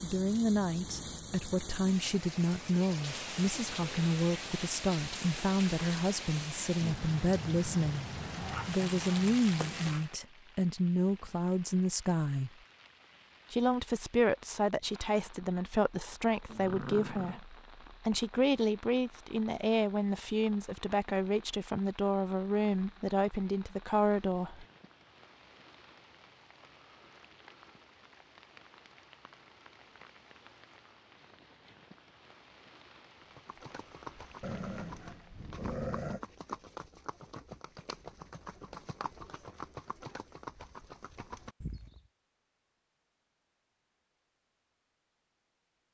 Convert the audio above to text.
During the night, at what time she did not know, Mrs. Hockin awoke with a start, and found that her husband was sitting up in bed listening. There was a moon that night, and no clouds in the sky. She longed for spirits so that she tasted them and felt the strength they would give her, and she greedily breathed in the air when the fumes of tobacco reached her from the door of a room that opened into the corridor.